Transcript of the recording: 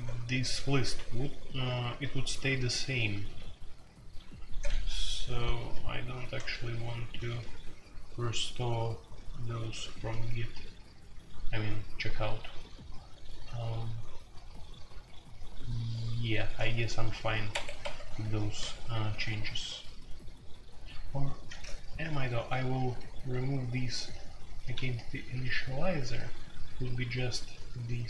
this list it would stay the same. So I don't actually want to restore those from Git. I mean checkout. Yeah, I guess I'm fine with those changes. Or am I though? I will remove these against the initializer. It will be just this.